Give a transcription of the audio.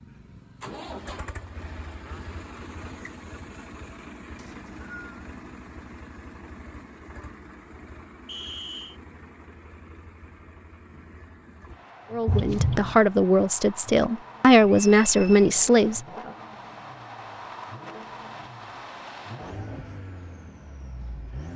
Whirlwind, the heart of the world stood still. Fire was master of many slaves.